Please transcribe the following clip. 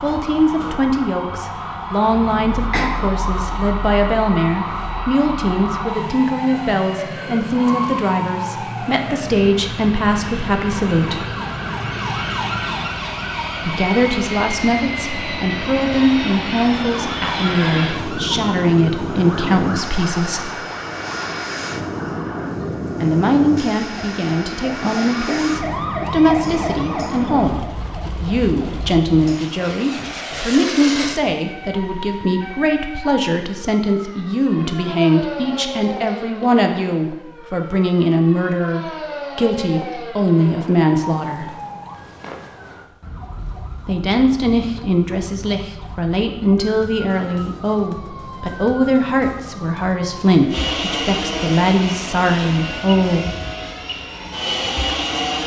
Full teams of 20 yokes, long lines of pack horses led by a bell mare, mule teams with the tinkling of bells and singing of the drivers, met the stage and passed with happy salute. He gathered his last nuggets and hurled them in handfuls at the mule, shattering it in countless pieces. And the mining camp began to take on an appearance of domesticity and home. You, gentlemen of the jury, permit me to say that it would give me great pleasure to sentence you to be hanged, each and every one of you, for bringing in a murderer guilty only of manslaughter. They danced in dresses licht fra late until the early, but their hearts were hard as flint, which vexed the laddies sarely,